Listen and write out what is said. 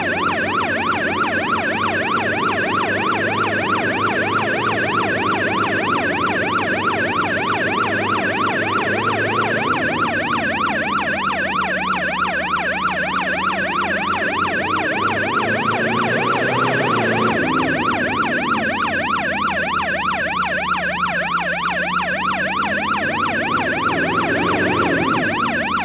(no speech)